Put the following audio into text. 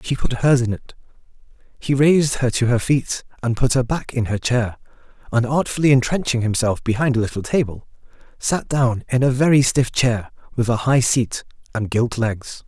He put hers in it. He raised her to her feet and put her back in her chair, and artfully entrenching himself behind a little table, sat down in a very stiff chair with a high seat and gilt legs.